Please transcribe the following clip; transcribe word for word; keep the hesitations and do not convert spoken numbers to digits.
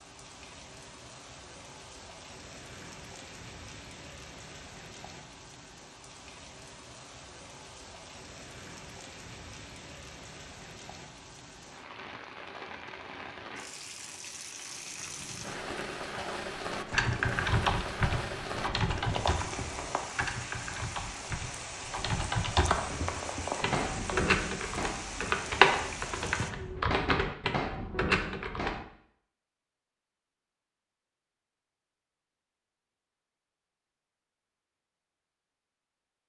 (no speech)